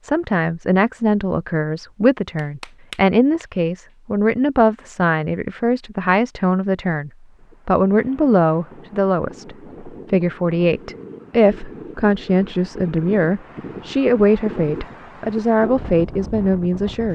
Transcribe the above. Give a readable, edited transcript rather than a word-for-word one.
Sometimes an accidental occurs with the turn, and in this case, when written above the sign, it refers to the highest tone of the turn, but when written below, to the lowest. Figure 48. If, conscientious and demure, she await her fate, a desirable fate is by no means assured.